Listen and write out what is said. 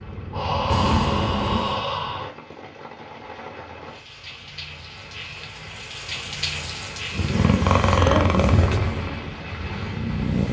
(no speech)